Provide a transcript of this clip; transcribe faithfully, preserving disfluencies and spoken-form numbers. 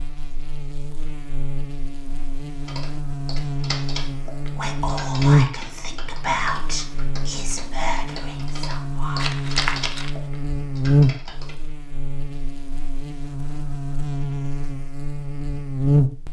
Where all I can think about is murdering someone.